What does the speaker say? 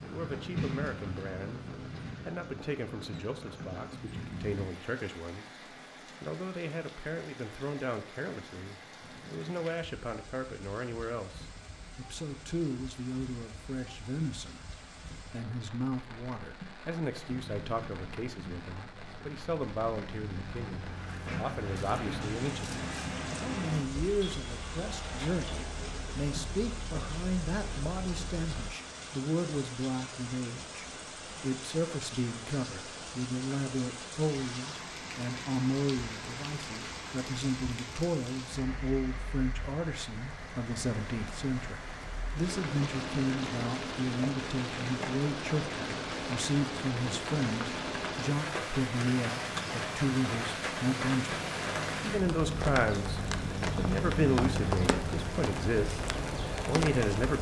We're of a cheap American brand, had not been taken from St. Joseph's box, which contained only Turkish ones, and although they had apparently been thrown down carelessly, there was no ash upon the carpet nor anywhere else. So too was the odor of fresh venison, and his mouth watered. As an excuse, I talked over cases with him, but he seldom volunteered an opinion. Often was obviously uninterested. How many years of oppressed journey may speak behind that modest ambush? The wood was black with age, its surface being covered with elaborate foliage and armorial devices representing the toil of some old French artisan of the 17th century. This adventure came about through an invitation Ray Churchill received from his friend Jacques Devrier of Two Rivers, New Brunswick. Even in those crimes which have never been elucidated, this point exists, only it has never